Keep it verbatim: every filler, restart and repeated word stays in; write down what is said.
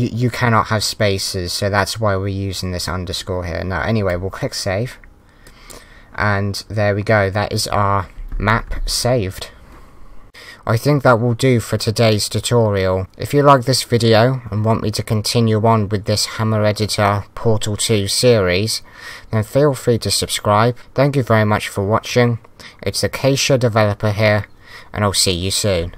you, you cannot have spaces, so that's why we're using this underscore here. Now, anyway, we'll click save, and there we go. That is our map saved. I think that will do for today's tutorial. If you like this video and want me to continue on with this Hammer Editor Portal two series, then feel free to subscribe. Thank you very much for watching. It's the Acacia developer here, and I'll see you soon.